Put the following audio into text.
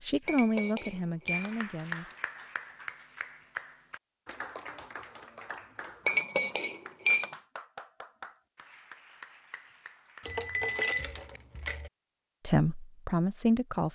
She could only look at him again and again. Tim, promising to call